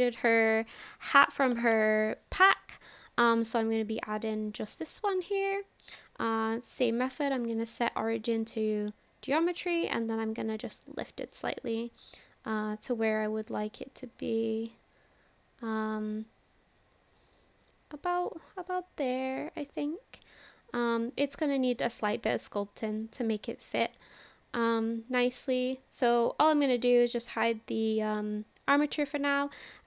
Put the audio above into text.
her hat from her pack. So I'm going to be adding just this one here. Same method, I'm going to set origin to geometry, and then I'm going to just lift it slightly to where I would like it to be. About there, I think. It's going to need a slight bit of sculpting to make it fit nicely. So all I'm going to do is just hide the armature for now.